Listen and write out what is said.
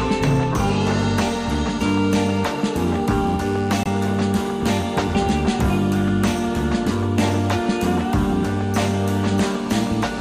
(no speech)